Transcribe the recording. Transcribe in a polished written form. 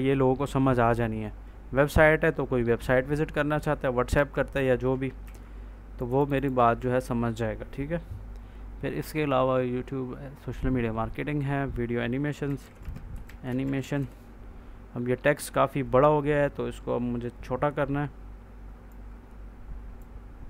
ये लोगों को समझ आ जानी है। वेबसाइट है तो कोई वेबसाइट विज़िट करना चाहता है, व्हाट्सएप करता है या जो भी, तो वो मेरी बात जो है समझ जाएगा, ठीक है। फिर इसके अलावा यूट्यूब सोशल मीडिया मार्केटिंग है, वीडियो एनिमेशन। अब ये टेक्स्ट काफ़ी बड़ा हो गया है तो इसको अब मुझे छोटा करना है।